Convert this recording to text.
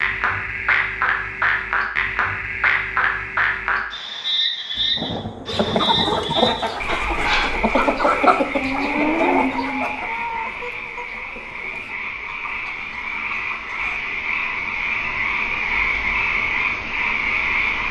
(no speech)